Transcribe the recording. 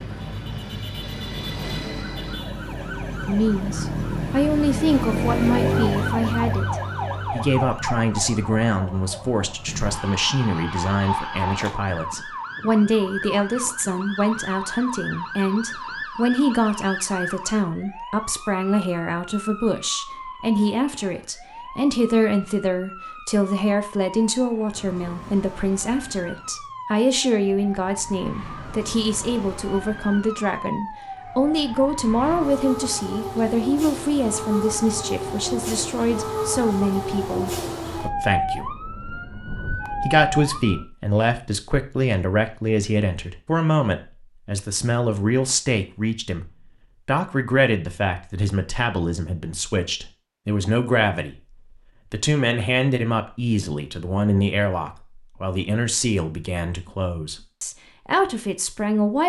means. I only think of what might be if I had it. He gave up trying to see the ground and was forced to trust the machinery designed for amateur pilots. One day, the eldest son went out hunting, and when he got outside the town, up sprang a hare out of a bush, and he after it, and hither and thither, till the hare fled into a watermill, and the prince after it. I assure you in God's name that he is able to overcome the dragon. Only go tomorrow with him to see whether he will free us from this mischief which has destroyed so many people. Thank you. He got to his feet and left as quickly and directly as he had entered. For a moment, as the smell of real steak reached him, Doc regretted the fact that his metabolism had been switched. There was no gravity. The two men handed him up easily to the one in the airlock, while the inner seal began to close. Out of it sprang a wild